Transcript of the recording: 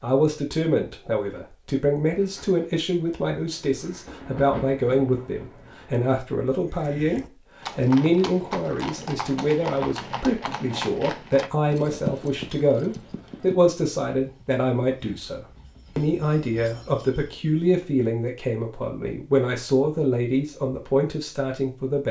I was determined, however, to bring matters to an issue with my hostesses about my going with them, and after a little parleying and many inquiries as to whether I was perfectly sure that I myself wished to go, it was decided that I might do so. Any idea of the peculiar feeling that came upon me when I saw the ladies on the point of starting for the